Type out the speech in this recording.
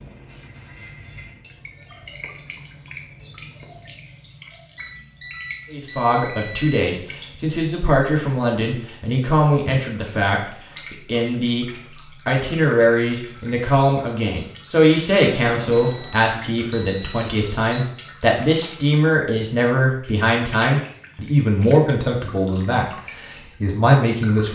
Fog of 2 days since his departure from London, and he calmly entered the fact in the itinerary in the column of gain. So you say, Council, asked he for the 20th time, that this steamer is never behind time? Even more contemptible than that is my making this